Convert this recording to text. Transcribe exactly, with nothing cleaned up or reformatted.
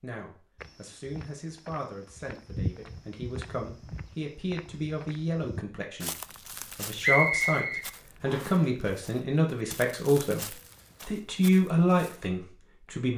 Now, as soon as his father had sent for David, and he was come, he appeared to be of a yellow complexion, of a sharp sight, and a comely person in other respects also. Is it to you a light thing to be